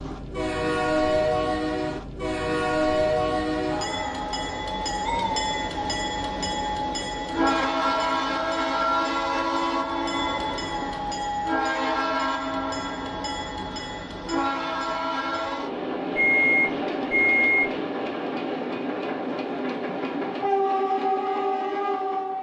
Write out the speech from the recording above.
(no speech)